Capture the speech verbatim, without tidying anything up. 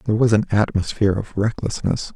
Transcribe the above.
There was an atmosphere of recklessness